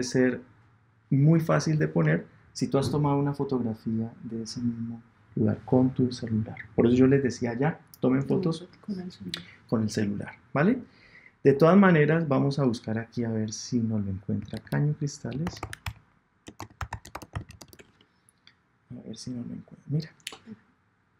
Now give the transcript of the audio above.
ser muy fácil de poner si tú has tomado una fotografía de ese mismo lugar con tu celular. Por eso yo les decía ya, tomen fotos con el celular, ¿vale? De todas maneras, vamos a buscar aquí a ver si nos lo encuentra Caño Cristales. A ver si nos lo encuentra. Mira.